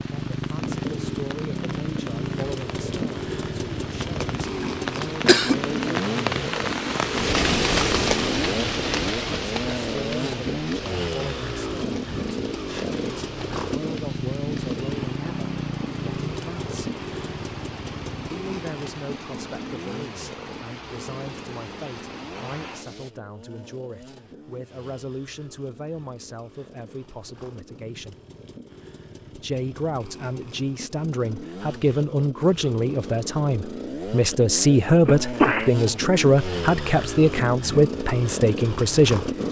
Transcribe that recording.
and the fanciful story of the Magi following a star shows more than mere imagination. The mythical story of the Magi following a star shows how the world of worlds are rolling ever, getting fancier. Feeling there is no prospect of release, and resigned to my fate, I settle down to endure it, with a resolution to avail myself of every possible mitigation. J. Grout and G. Standring had given ungrudgingly of their time. Mr. C. Herbert, acting as treasurer, had kept the accounts with painstaking precision,